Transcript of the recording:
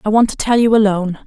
I want to tell you alone.